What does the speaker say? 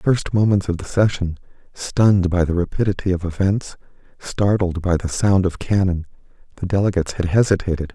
First moments of the session, stunned by the rapidity of events, startled by the sound of cannon, the delegates had hesitated,